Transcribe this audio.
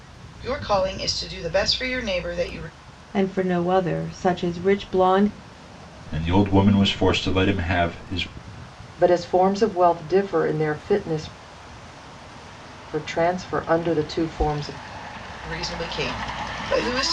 Your calling is to do the best for your neighbor that you and for no other, such as rich blonde. And the old woman was forced to let him have his. But as forms of wealth differ in their fitness for transfer under the two forms of reasonably came. But who is